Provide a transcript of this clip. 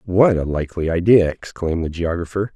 "What a likely idea!" exclaimed the geographer.